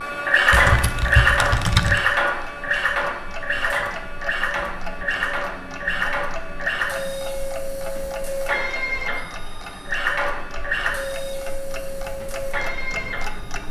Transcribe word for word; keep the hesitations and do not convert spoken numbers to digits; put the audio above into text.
(no speech)